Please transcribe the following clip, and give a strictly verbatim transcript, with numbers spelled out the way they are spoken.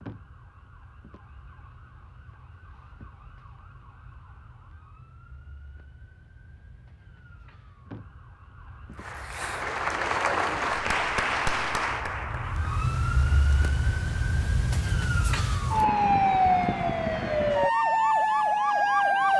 (no speech)